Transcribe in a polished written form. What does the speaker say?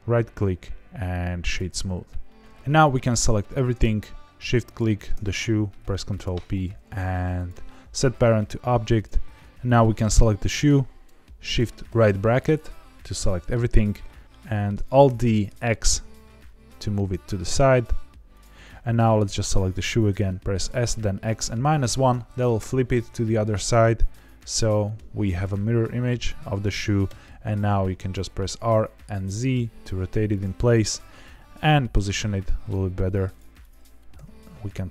right click and shade smooth. And now we can select everything, shift click the shoe, press Ctrl P and set parent to object. And now we can select the shoe, shift right bracket to select everything, and Alt D X to move it to the side. And now let's just select the shoe again, press S, then X and -1, that will flip it to the other side. So we have a mirror image of the shoe, and now you can just press R and Z to rotate it in place and position it a little bit better. We can